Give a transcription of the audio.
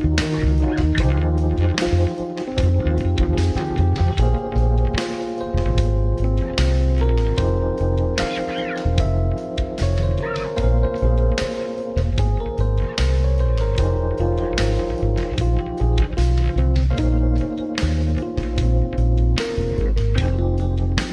(no speech)